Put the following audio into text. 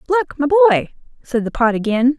Look, my boy, said the pot again.